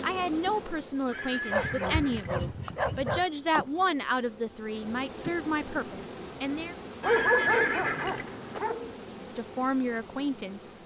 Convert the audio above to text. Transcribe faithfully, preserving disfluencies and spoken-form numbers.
I had no personal acquaintance with any of you, but judged that one out of the three might serve my purpose, and there to form your acquaintance